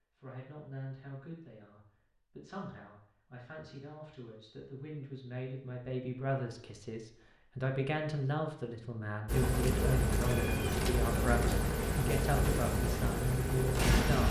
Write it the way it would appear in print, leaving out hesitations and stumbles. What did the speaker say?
for I had not learned how good they are, but somehow I fancied afterwards that the wind was made of my baby brother's kisses, and I began to love the little man whom we had learned to be our brother, and get up above the sun and the moon and stars.